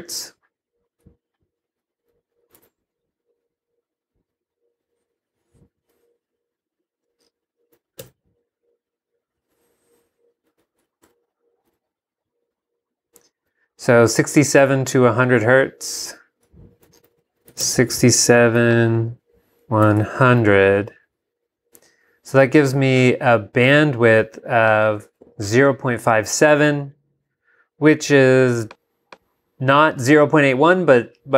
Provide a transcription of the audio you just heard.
So 67 to 100 hertz, 67, 100. So that gives me a bandwidth of 0.57, which is not 0.81, but